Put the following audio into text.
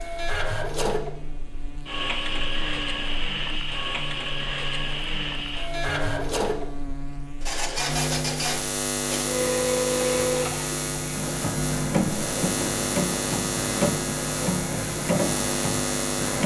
(no speech)